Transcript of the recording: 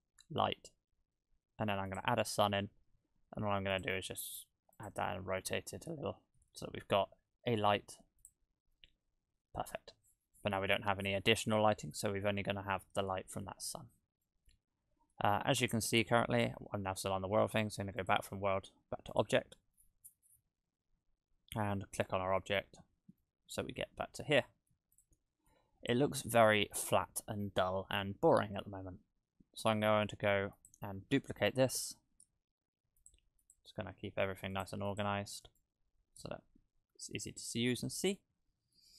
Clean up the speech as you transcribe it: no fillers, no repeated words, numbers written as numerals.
light. And then I'm going to add a sun in. And what I'm going to do is just add that and rotate it a little so that we've got a light. Perfect. But now we don't have any additional lighting, so we're only going to have the light from that sun. As you can see currently, I'm now still on the world thing, so I'm going to go back from world back to object. And click on our object so we get back to here. It looks very flat and dull and boring at the moment. So I'm going to go and duplicate this. Just going to keep everything nice and organized so that it's easy to use and see.